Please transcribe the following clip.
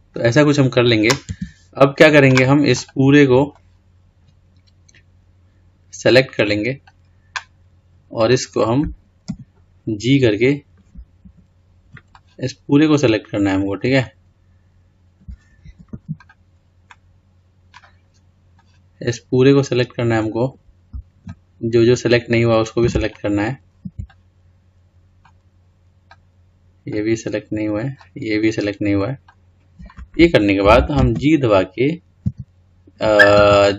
तो ऐसा कुछ हम कर लेंगे। अब क्या करेंगे, हम इस पूरे को सेलेक्ट कर लेंगे और इसको हम G करके इस पूरे को सेलेक्ट करना है हमको, ठीक है। इस पूरे को सेलेक्ट करना है हमको, जो जो सेलेक्ट नहीं हुआ उसको भी सेलेक्ट करना है। ये भी सेलेक्ट नहीं हुआ है, ये भी सेलेक्ट नहीं हुआ है। ये करने के बाद हम G दबा के